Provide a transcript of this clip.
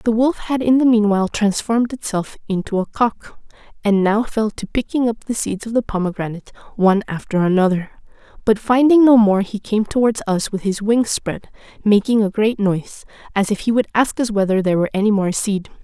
The wolf had in the meanwhile transformed itself into a cock, and now fell to picking up the seeds of the pomegranate, one after another. But finding no more, he came towards us with his wings spread, making a great noise, as if he would ask us whether there were any more seed.